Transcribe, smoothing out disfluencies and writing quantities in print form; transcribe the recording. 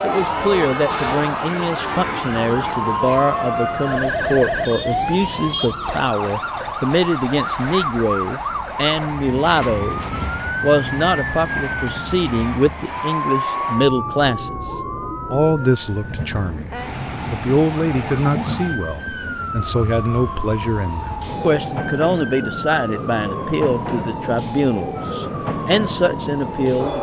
It was clear that to bring English functionaries to the bar of the criminal court for abuses of power committed against Negroes and mulattoes was not a popular proceeding with the English middle classes. All this looked charming, but the old lady could not see well, and so had no pleasure in them. The question could only be decided by an appeal to the tribunals, and such an appeal